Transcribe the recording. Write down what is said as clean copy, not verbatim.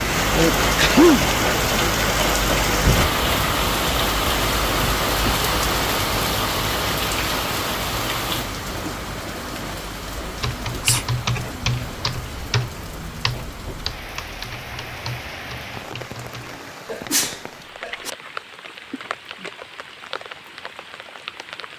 (no speech)